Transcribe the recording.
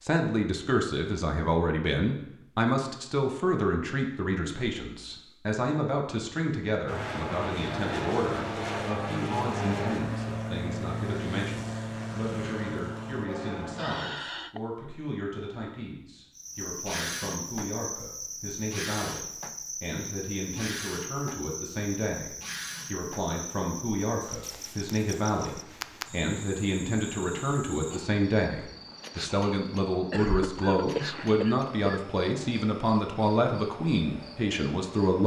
Sadly discursive as I have already been, I must still further entreat the reader's patience, as I am about to string together, without any attempt at order, a few odds and ends of things not hitherto mentioned, but which are either curious in themselves, or peculiar to the Typees. He replies from Huiarca, his native valley, and that he intended to return to it the same day. He replied from Huiarca, his native valley, and that he intended to return to it the same day. This elegant little odorous globe would not be out of place even upon the toilette of a queen. Haitian was through a